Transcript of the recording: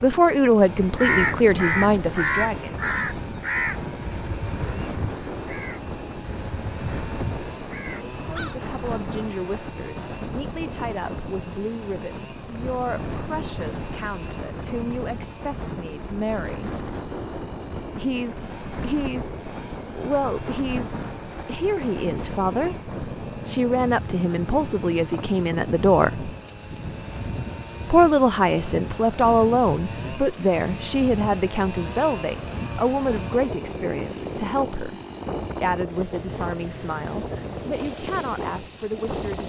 before Udo had completely cleared his mind of his dragon. A couple of ginger whiskers, neatly tied up with blue ribbon. Your precious countess, whom you expect me to marry. He's... Here he is, father. She ran up to him impulsively as he came in at the door. Poor little Hyacinth, left all alone, but there, she had had the Countess Belvane, a woman of great experience, to help her. Added with a disarming smile, that you cannot ask for the whiskers